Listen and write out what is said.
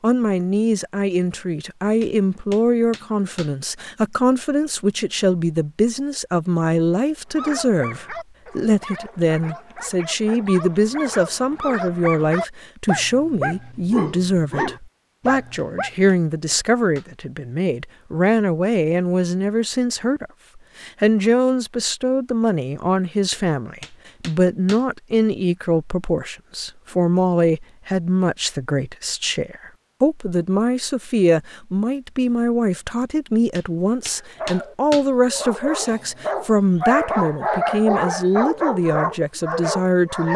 On my knees I entreat, I implore your confidence, a confidence which it shall be the business of my life to deserve. Let it then, said she, be the business of some part of your life to show me you deserve it. Black George, hearing the discovery that had been made, ran away and was never since heard of, and Jones bestowed the money on his family, but not in equal proportions, for Molly had much the greatest share. Hope that my Sophia might be my wife taught it me at once, and all the rest of her sex from that moment became as little the objects of desire to